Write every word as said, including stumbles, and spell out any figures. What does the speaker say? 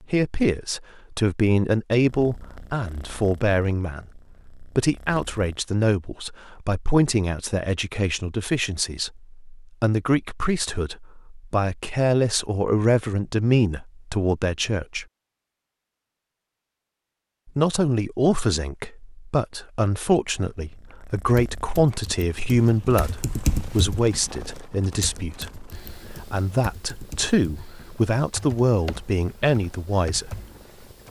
He appears to have been an able and forbearing man, but he outraged the nobles by pointing out their educational deficiencies, and the Greek priesthood by a careless or irreverent demeanour toward their church. Not only author's ink, but, unfortunately, a great quantity of human blood was wasted in the dispute, and that, too, without the world being any the wiser.